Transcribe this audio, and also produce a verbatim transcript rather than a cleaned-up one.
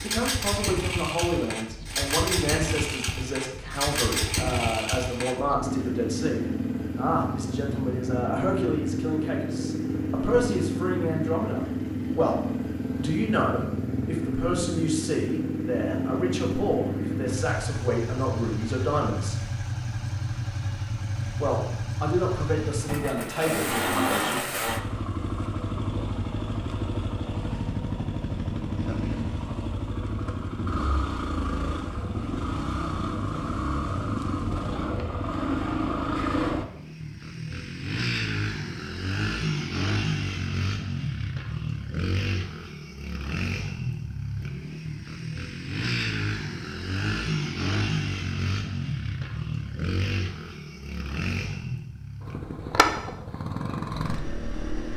becomes possibly from the Holy Land, and one of his ancestors possessed Calvary uh, as the more marks to the Dead Sea. Ah, this gentleman is uh, Hercules killing Cacus, a Perseus freeing Andromeda. Well, do you know if the person you see there are rich or poor, if their sacks of wheat are not rubies or diamonds? Well, I do not prevent your sitting down the table for the conversation.